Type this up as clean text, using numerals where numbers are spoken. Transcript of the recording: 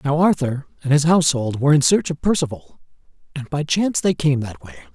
Now Arthur and his household were in search of Percival, and by chance they came that way.